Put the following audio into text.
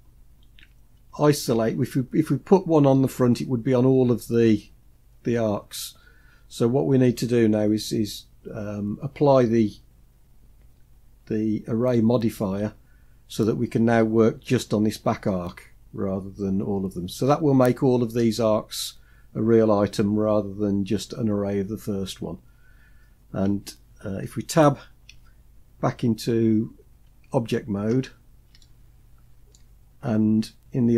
isolate. If we put one on the front, it would be on all of the arcs. So what we need to do now is apply the array modifier so that we can now work just on this back arc rather than all of them. So that will make all of these arcs a real item rather than just an array of the first one. And if we tab back into object mode, and in the